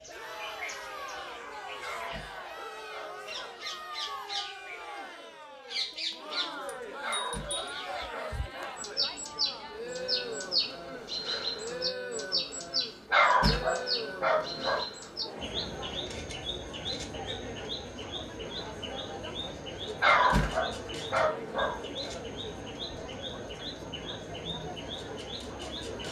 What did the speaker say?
(no speech)